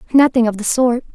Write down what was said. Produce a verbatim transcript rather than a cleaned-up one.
Nothing of the sort.